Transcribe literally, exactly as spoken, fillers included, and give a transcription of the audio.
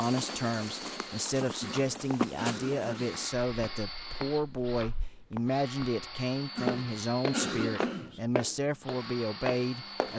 honest terms, instead of suggesting the idea of it so that the poor boy imagined it came from his own spirit, and must therefore be obeyed